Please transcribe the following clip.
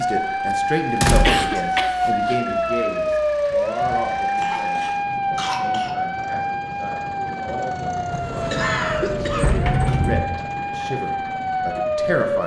it and straightened himself up again and began to gaze far off at the same time, red, shivering, like a terrified